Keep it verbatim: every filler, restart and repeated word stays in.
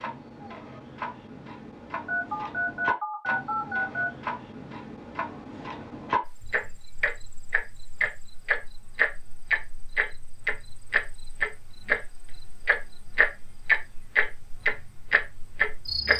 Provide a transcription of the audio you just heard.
(no speech)